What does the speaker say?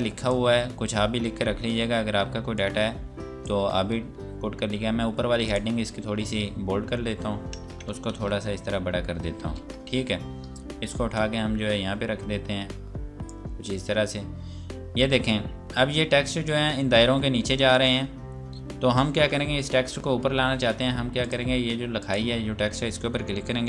लिखा हुआ है, कुछ आप भी लिख कर रख लीजिएगा अगर आपका कोई डाटा है तो आप भी पुट कर लीजिएगा। मैं ऊपर वाली हेडिंग इसकी थोड़ी सी बोल्ड कर लेता हूँ, उसको थोड़ा सा इस तरह बड़ा कर देता हूँ। ठीक है, इसको उठा के हम जो है यहाँ पे रख देते हैं कुछ इस तरह से। ये देखें, अब ये टेक्स्ट जो है इन दायरों के नीचे जा रहे हैं, तो हम क्या करेंगे, इस टेक्स्ट को ऊपर लाना चाहते हैं। हम क्या करेंगे, ये जो लिखाई है, जो टेक्स्ट है, इसके ऊपर क्लिक करेंगे।